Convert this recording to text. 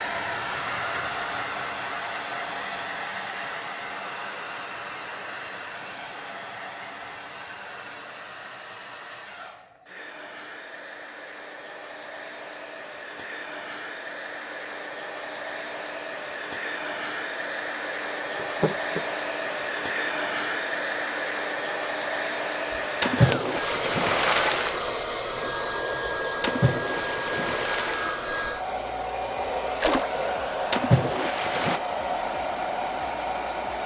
(no speech)